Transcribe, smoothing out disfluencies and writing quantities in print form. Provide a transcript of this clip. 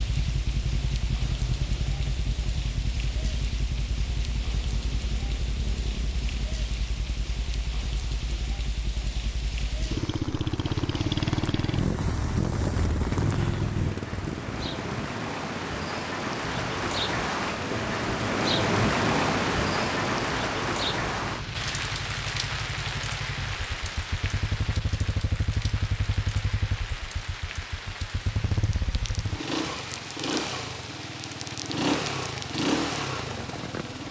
(no speech)